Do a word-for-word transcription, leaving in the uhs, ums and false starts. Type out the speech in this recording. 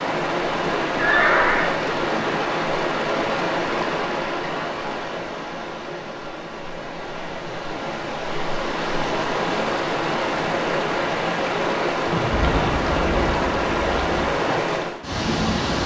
(no speech)